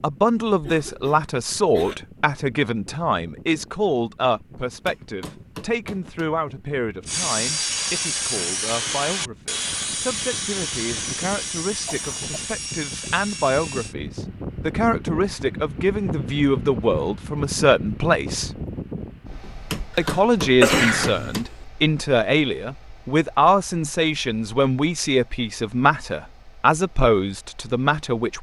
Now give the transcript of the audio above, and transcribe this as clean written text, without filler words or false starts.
A bundle of this latter sort, at a given time, is called a perspective. Taken throughout a period of time, it is called a biography. Subjectivity is the characteristic of perspectives and biographies, the characteristic of giving the view of the world from a certain place. Psychology is concerned, inter alia, with our sensations when we see a piece of matter, as opposed to the matter which